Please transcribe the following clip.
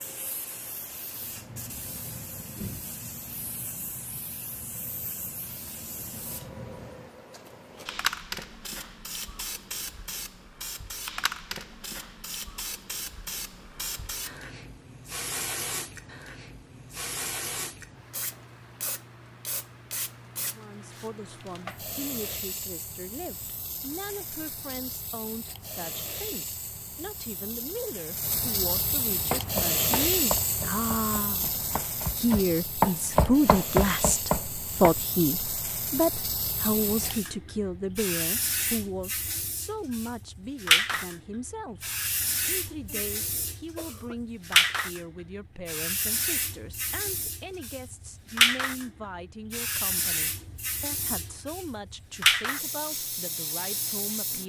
For the swamp in which his sister lived. None of her friends owned such things, not even the miller, who was the richest person in. Ah, here is food at last, thought he. But how was he to kill the bear, who was so much bigger than himself? In 3 days, he will bring you back here with your parents and sisters, and any guests you may invite in your company. Beth had so much to think about that the ride home appeared